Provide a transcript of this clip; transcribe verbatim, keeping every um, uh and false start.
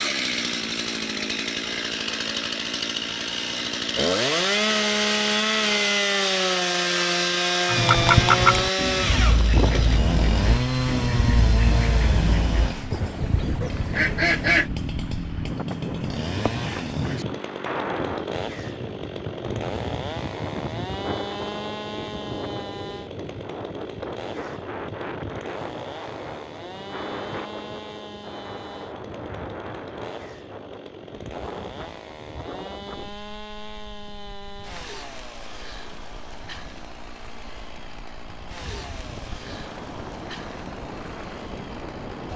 (no speech)